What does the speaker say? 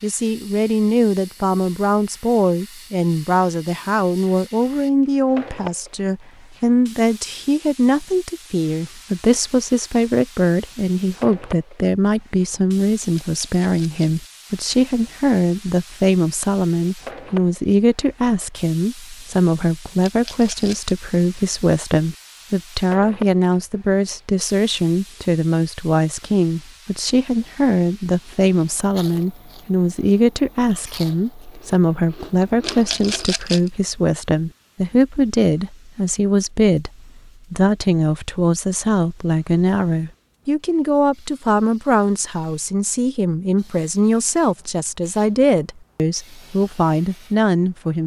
You see, Reddy knew that Farmer Brown's boy and Bowser the Hound were over in the Old Pasture, and that he had nothing to fear. But this was his favorite bird, and he hoped that there might be some reason for sparing him. But she had heard the fame of Solomon, and was eager to ask him some of her clever questions to prove his wisdom. With terror he announced the bird's desertion to the most wise king. But she had heard the fame of Solomon, and was eager to ask him some of her clever questions to prove his wisdom. The hoopoe did as he was bid, darting off towards the south like an arrow. "You can go up to Farmer Brown's house and see him in prison yourself, just as I did. You'll find none for him